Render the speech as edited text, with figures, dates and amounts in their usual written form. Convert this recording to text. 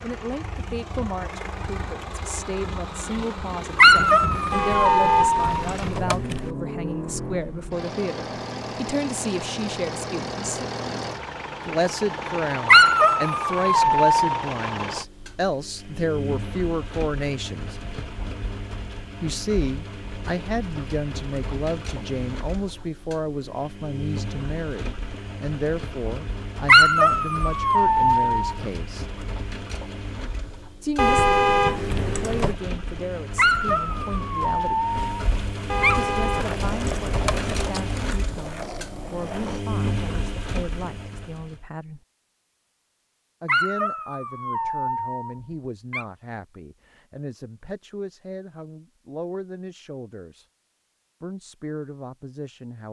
When at length the fateful march of the Crucibles was stayed without a single cause of death, and Darrow led this line out on the balcony overhanging the square before the theater, he turned to see if she shared his feelings. Blessed crown, and thrice blessed blindness, else there were fewer coronations. You see, I had begun to make love to Jane almost before I was off my knees to Mary, and therefore I had not been much hurt in Mary's case. Seeing this, the play of the game for Darrow extreme and poignant reality. He suggested a fine sort of down to 2 tones, or a blue font on which the play of light is the only pattern. Again Ivan returned home, and he was not happy, and his impetuous head hung lower than his shoulders. Burn's spirit of opposition, however,